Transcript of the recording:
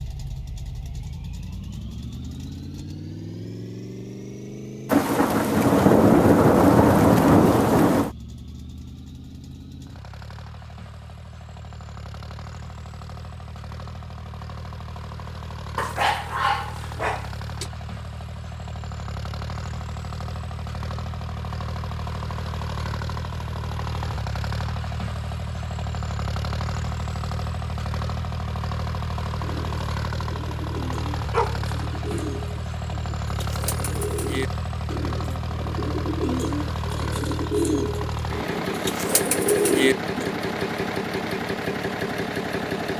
(no speech)